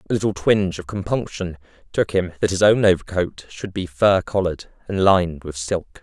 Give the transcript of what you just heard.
A little twinge of compunction took him that his own overcoat should be fur-collared and lined with silk.